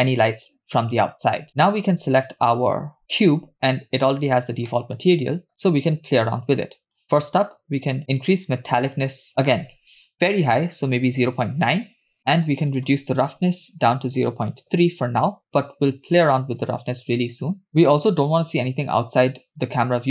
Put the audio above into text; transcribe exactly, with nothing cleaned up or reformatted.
any lights from the outside. Now we can select our cube, and it already has the default material, so we can play around with it. First up, we can increase metallicness again very high, so maybe zero point nine, and we can reduce the roughness down to zero point three for now, but we'll play around with the roughness really soon. We also don't want to see anything outside the camera view